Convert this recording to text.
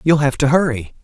You'll have to hurry.